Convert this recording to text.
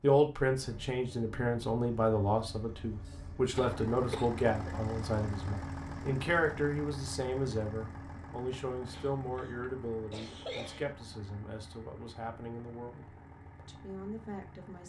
The old prince had changed in appearance only by the loss of a tooth, which left a noticeable gap on one side of his mouth. In character, he was the same as ever, only showing still more irritability and skepticism as to what was happening in the world. To be on the fact of my